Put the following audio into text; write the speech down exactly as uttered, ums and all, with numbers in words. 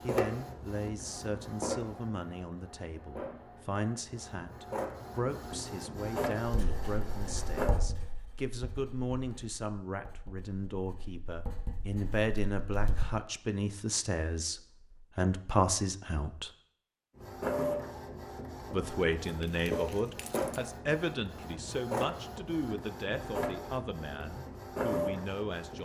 He then lays certain silver money on the table, finds his hat, gropes his way down the broken stairs, gives a good morning to some rat-ridden doorkeeper in bed in a black hutch beneath the stairs, and passes out. The Thwaite in the neighbourhood has evidently so much to do with the death of the other man, whom we know as John